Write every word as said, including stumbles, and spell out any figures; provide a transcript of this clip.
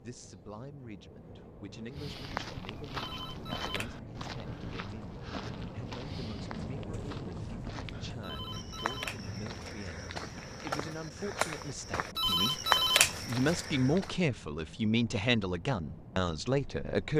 This sublime regiment, which an Englishman shall never reach without raising his hand to gain in, had made the most memorable refuge charm forged in the military annals. It was an unfortunate mistake, Jimmy. You must be more careful if you mean to handle a gun. Hours later, occurred